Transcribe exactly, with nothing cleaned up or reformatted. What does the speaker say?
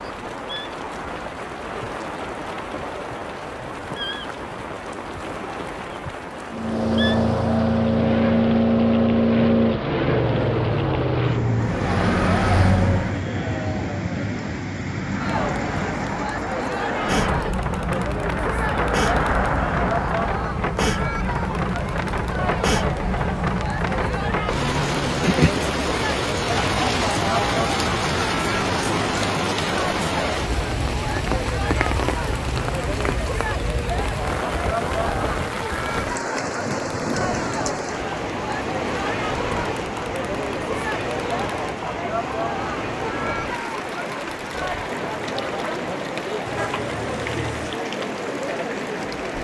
(no speech)